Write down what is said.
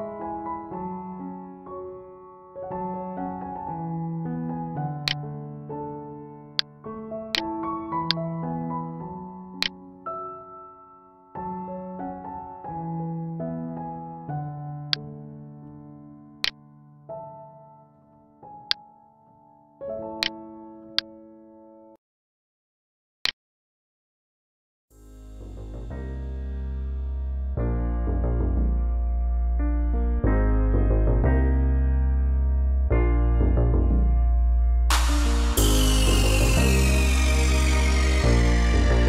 (no speech)